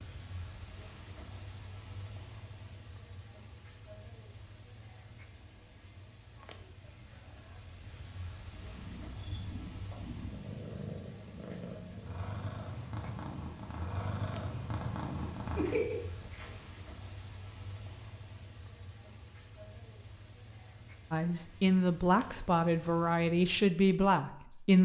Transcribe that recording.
In the black spotted variety should be black.